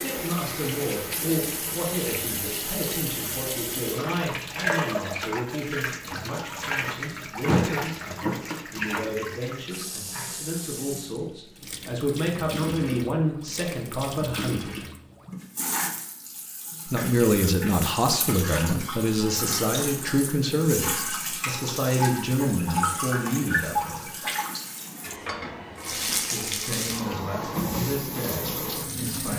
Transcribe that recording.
Master Board, or whatever he does, pay attention to what you do. When I am a master, we're keeping as much counting, working in the way of adventures and accidents of all sorts, as would make up not only 1 second part, but 100. Not merely is it not hostile to government, but it is a society of true conservatives, a society of gentlemen and full meaning of it. The same as last to this day, in spite